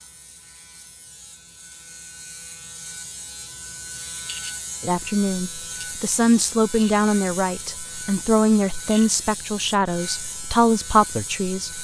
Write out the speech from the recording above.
Mid-afternoon, the sun sloping down on their right and throwing their thin spectral shadows, tall as poplar trees,